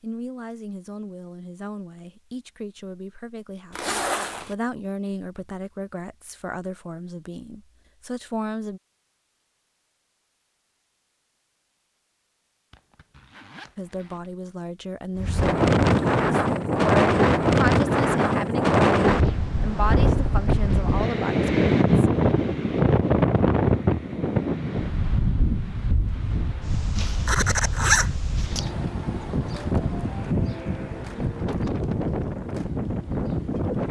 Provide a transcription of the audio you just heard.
In realizing his own will in his own way, each creature would be perfectly happy, without yearning or pathetic regrets for other forms of being. Such forms of because their body was larger and their soul consciousness in heaven and glory embodies the functions of all of our experience.